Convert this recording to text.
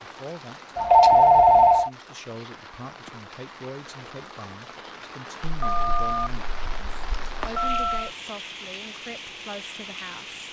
Before that, all evidence seems to show that the part between Cape Royds and Cape Barne is continually going weak. Opened the gate softly and crept close to the house.